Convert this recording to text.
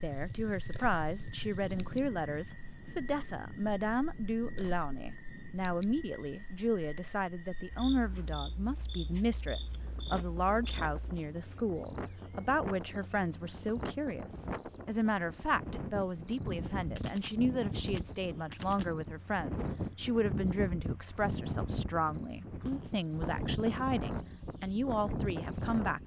There, to her surprise, she read in clear letters, "Fidessa, Madame du Launy." Now immediately Julia decided that the owner of the dog must be the mistress of the large house near the school, about which her friends were so curious. As a matter of fact, Belle was deeply offended, and she knew that if she had stayed much longer with her friends she would have been driven to express herself strongly. The thing was actually hiding, and you all three have come back